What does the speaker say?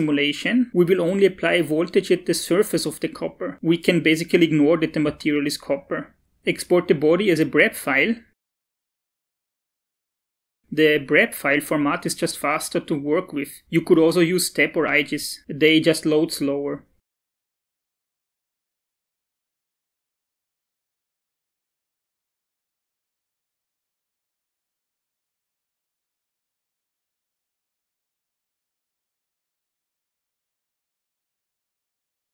simulation, we will only apply voltage at the surface of the copper. We can basically ignore that the material is copper. Export the body as a BREP file. The BREP file format is just faster to work with. You could also use STEP or IGES. They just load slower.